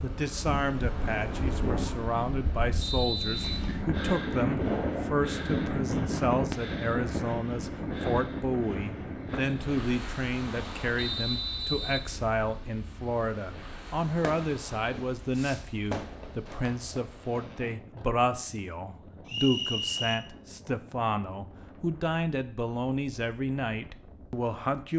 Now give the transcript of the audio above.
The disarmed Apaches were surrounded by soldiers who took them first to prison cells at Arizona's Fort Bowie, then to the train that carried them to exile in Florida. On her other side was the nephew, the Prince of Forte Braccio, Duke of San Stefano, who dined at Belloni's every night. "We'll hunt you